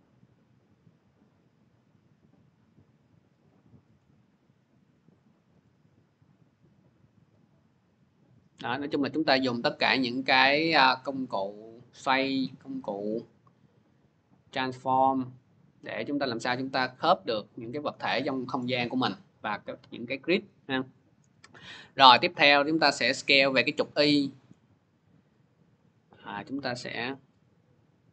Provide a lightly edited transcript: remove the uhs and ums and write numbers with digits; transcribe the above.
Đó, nói chung là chúng ta dùng tất cả những cái công cụ xoay, công cụ transform để chúng ta làm sao chúng ta khớp được những cái vật thể trong không gian của mình và những cái grid ha. Rồi tiếp theo chúng ta sẽ scale về cái trục Y. Chúng ta sẽ